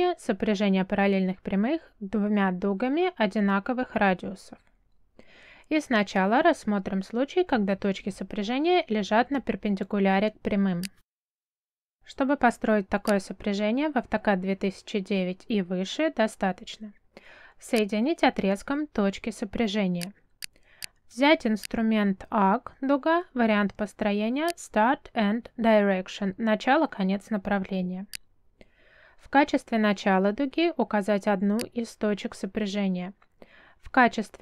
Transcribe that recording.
Сопряжение параллельных прямых двумя дугами одинаковых радиусов. И сначала рассмотрим случай, когда точки сопряжения лежат на перпендикуляре к прямым. Чтобы построить такое сопряжение, в AutoCAD 2009 и выше достаточно соединить отрезком точки сопряжения. Взять инструмент ARC, дуга, вариант построения Start End Direction, начало-конец направления. В качестве начала дуги указать одну из точек сопряжения. В качестве